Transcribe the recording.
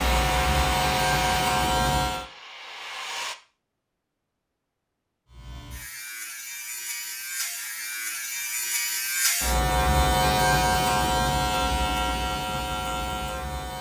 (no speech)